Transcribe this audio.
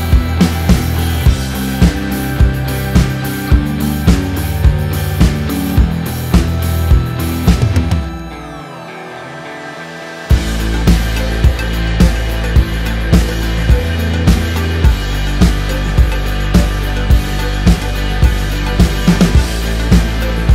(no speech)